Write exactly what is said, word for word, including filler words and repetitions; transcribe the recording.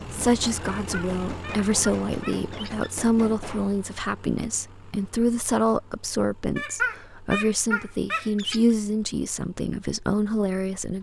such as God's will, ever so lightly, without some little thrillings of happiness, and through the subtle absorbance of your sympathy, he infuses into you something of his own hilarious and